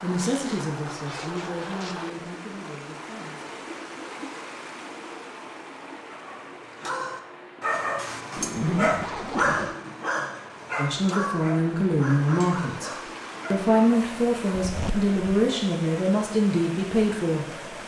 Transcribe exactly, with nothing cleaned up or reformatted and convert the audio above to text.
The necessities of this system is very hard. Of the foreign and colonial markets. The refinement, thoughtfulness, and deliberation of labour must indeed be paid for,